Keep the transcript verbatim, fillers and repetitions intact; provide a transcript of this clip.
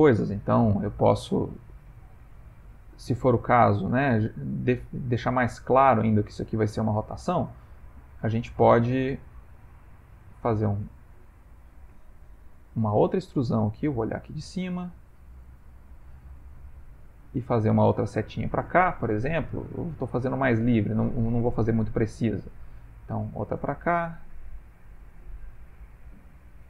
coisas. Então eu posso, se for o caso, né, de, deixar mais claro ainda que isso aqui vai ser uma rotação. A gente pode fazer um, uma outra extrusão aqui. Eu vou olhar aqui de cima e fazer uma outra setinha para cá, por exemplo. Eu estou fazendo mais livre, não, não vou fazer muito precisa. Então outra para cá.